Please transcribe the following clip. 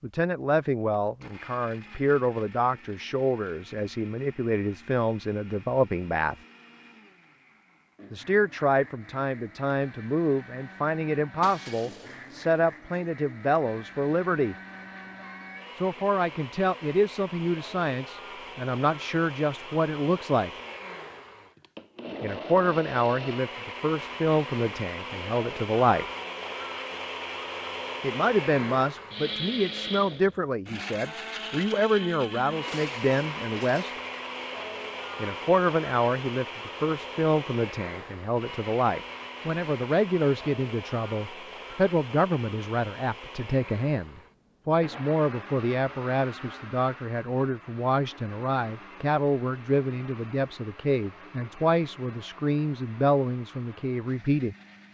Lieutenant Leffingwell and Carnes peered over the doctor's shoulders as he manipulated his films in a developing bath. The steer tried from time to time to move, and finding it impossible, set up plaintive bellows for liberty. So far I can tell it is something new to science, and I'm not sure just what it looks like. In a quarter of an hour, he lifted the first film from the tank and held it to the light. It might have been musk, but to me it smelled differently, he said. Were you ever near a rattlesnake den in the West? In a quarter of an hour, he lifted the first film from the tank and held it to the light. Whenever the regulars get into trouble, the federal government is rather apt to take a hand. Twice more before the apparatus which the doctor had ordered from Washington arrived, cattle were driven into the depths of the cave, and twice were the screams and bellowings from the cave repeated.